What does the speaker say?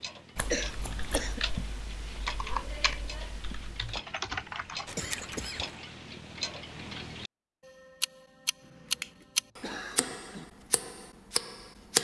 (no speech)